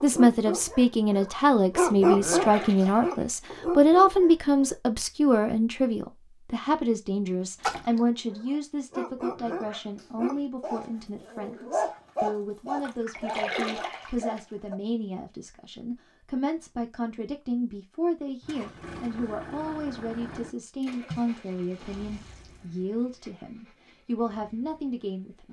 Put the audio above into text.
This method of speaking in italics may be striking and artless, but it often becomes obscure and trivial. The habit is dangerous, and one should use this difficult digression only before intimate friends, though with one of those people who, possessed with a mania of discussion, commence by contradicting before they hear, and who are always ready to sustain the contrary opinion, yield to him. You will have nothing to gain with him.